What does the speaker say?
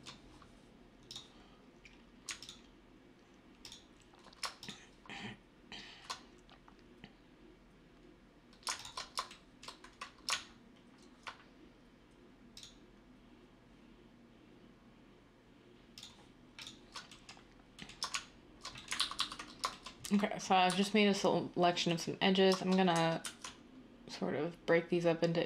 Okay, so I've just made a selection of some edges. I'm gonna sort of break these up into